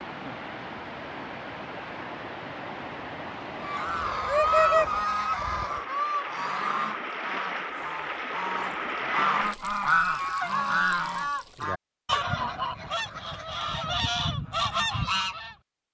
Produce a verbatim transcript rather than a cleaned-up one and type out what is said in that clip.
(no speech)